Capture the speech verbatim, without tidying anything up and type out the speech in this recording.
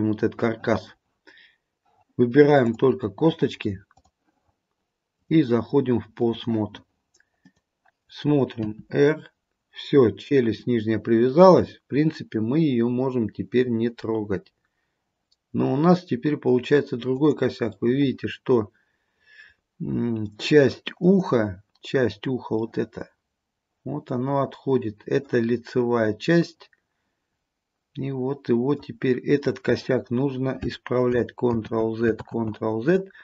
Вот этот каркас. Выбираем только косточки и заходим в Pose Mode. Смотрим R. Все, челюсть нижняя привязалась. В принципе, мы ее можем теперь не трогать. Но у нас теперь получается другой косяк. Вы видите, что часть уха, часть уха вот это, вот оно отходит. Это лицевая часть. И вот его теперь этот косяк нужно исправлять. контрол зет, контрол зет.